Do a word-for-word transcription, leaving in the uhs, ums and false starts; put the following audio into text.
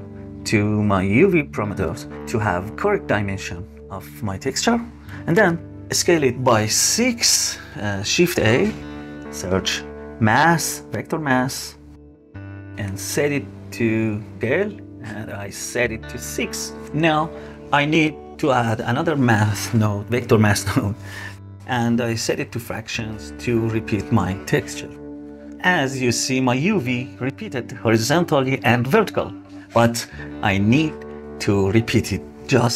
to my U V parameters to have correct dimension of my texture, and then scale it by six, uh, Shift A, search mass, vector mass, and set it to scale, and I set it to six. Now I need to add another mass node, vector mass node, and I set it to fractions to repeat my texture. As you see, my U V repeated horizontally and vertical, but I need to repeat it just